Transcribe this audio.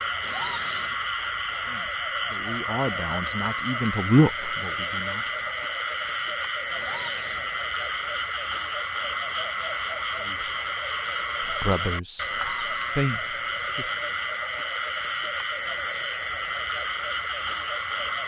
But we are bound not even to look what we do not. Brothers, faith, sisters.